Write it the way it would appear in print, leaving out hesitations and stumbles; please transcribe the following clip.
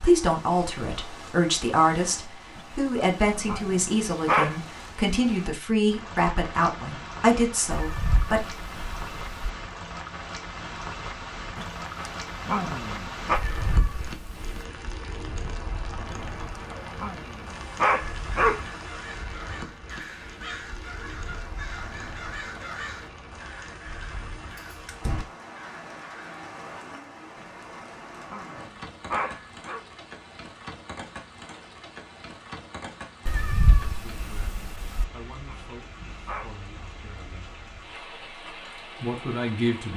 Please don't alter it, urged the artist, who, advancing to his easel again, continued the free, rapid outline. I did so, but... What would I give to